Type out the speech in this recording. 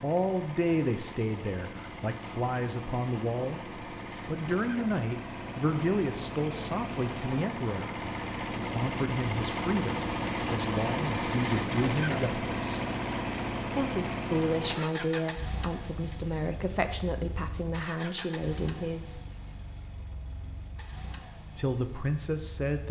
All day they stayed there, like flies upon the wall. But during the night, Virgilius stole softly to the emperor, and offered him his freedom as long as he would do him justice. "That is foolish, my dear," answered Mr. Merrick, affectionately patting the hand she laid in his. Till the princess said